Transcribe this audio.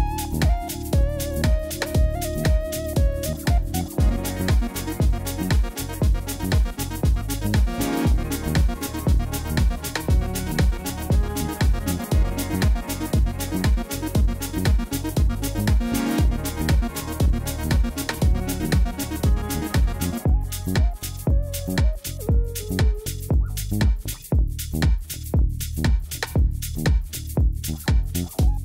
(no speech)